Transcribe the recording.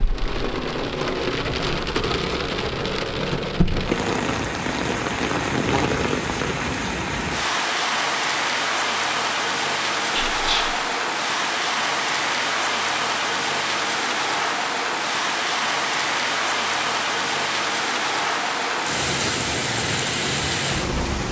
(no speech)